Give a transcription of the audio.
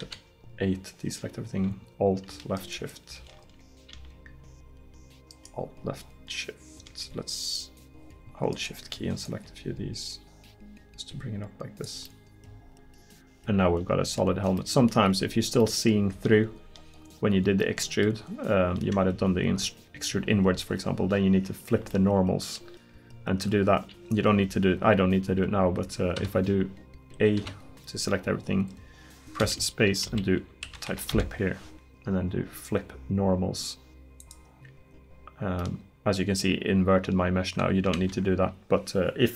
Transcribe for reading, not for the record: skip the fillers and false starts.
8, deselect everything, Alt, left shift. Alt, left shift. Let's hold Shift key and select a few of these just to bring it up like this. And now we've got a solid helmet. Sometimes if you're still seeing through when you did the extrude, you might have done the extrude inwards, for example, then you need to flip the normals. And to do that, you don't need to do it, I don't need to do it now, but if I do A to select everything, press space and type flip here, and then do flip normals. As you can see, inverted my mesh now, you don't need to do that, but if